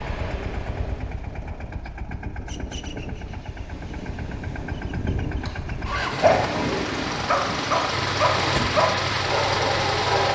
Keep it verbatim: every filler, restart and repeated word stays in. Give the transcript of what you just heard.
(no speech)